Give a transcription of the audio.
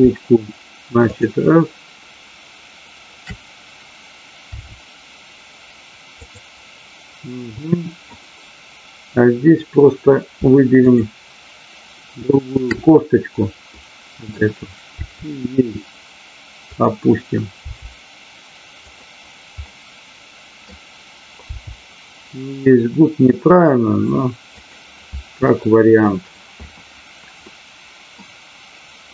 букву, значит S. А здесь просто выберем другую косточку, вот эту, и ей опустим. Весь гуд неправильно, но как вариант.